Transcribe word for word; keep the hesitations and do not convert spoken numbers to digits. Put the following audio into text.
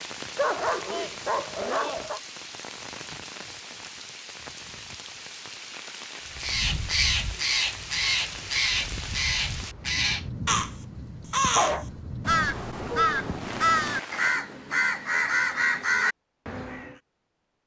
(no speech)